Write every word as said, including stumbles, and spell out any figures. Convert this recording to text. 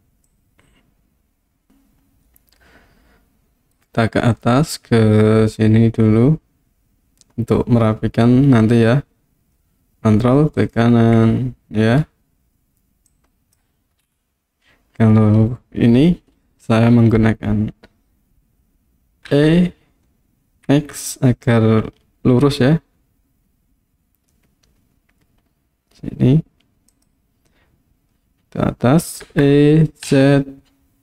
Kita ke atas ke sini dulu untuk merapikan nanti ya. Kontrol klik kanan ya. Kalau ini saya menggunakan E X agar lurus ya. Sini ke atas E Z